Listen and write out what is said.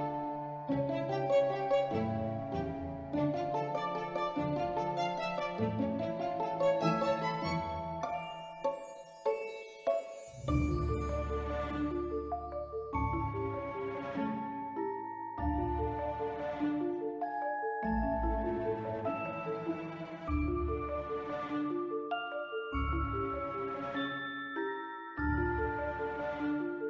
(no speech)